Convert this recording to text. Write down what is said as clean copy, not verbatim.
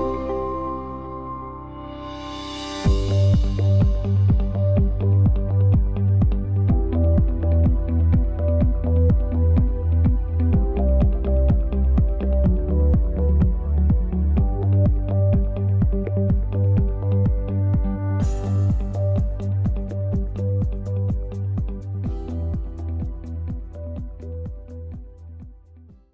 (no speech)